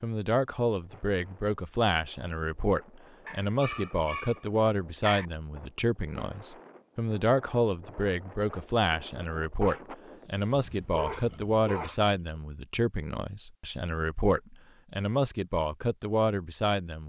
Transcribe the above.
From the dark hull of the brig broke a flash and a report, and a musket ball cut the water beside them with a chirping noise. From the dark hull of the brig broke a flash and a report, and a musket ball cut the water beside them with a chirping noise, and a report, and a musket ball cut the water beside them